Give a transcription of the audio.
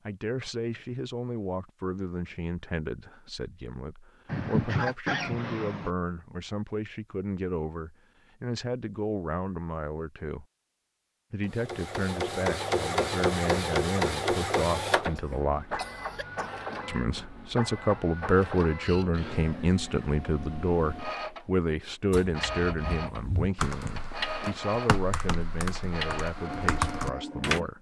"I dare say she has only walked further than she intended," said Gimlet. "Or perhaps she came to a burn, or someplace she couldn't get over, and has had to go round a mile or two." The detective turned his back while the fair man got in and pushed off into the lock. Since a couple of barefooted children came instantly to the door, where they stood and stared at him unblinkingly, he saw the Russian advancing at a rapid pace across the moor.